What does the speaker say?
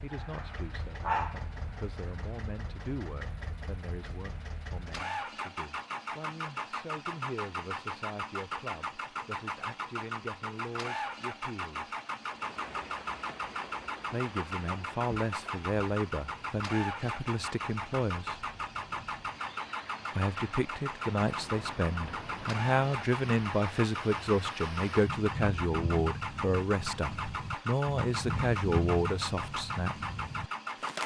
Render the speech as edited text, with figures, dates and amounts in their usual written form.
It is not exclusive, however, because there are more men to do work than there is work for men to do. One seldom hears of a society or club that is active in getting laws repealed. They give the men far less for their labour than do the capitalistic employers. I have depicted the nights they spend, and how, driven in by physical exhaustion, they go to the casual ward for a rest-up. Nor is the casual ward a soft snap.